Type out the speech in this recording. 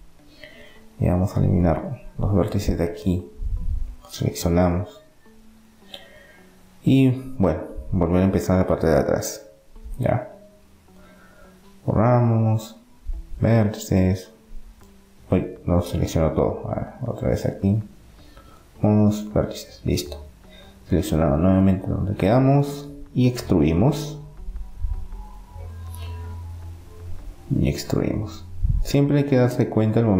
Y vamos a eliminar los vértices de aquí. Seleccionamos. Y bueno, volver a empezar la parte de atrás. Ya. Borramos. Vértices. Uy, no selecciono todo. Vale, otra vez aquí. Unos vértices. Listo. Seleccionamos nuevamente donde quedamos. Y extruimos. Siempre hay que darse cuenta al momento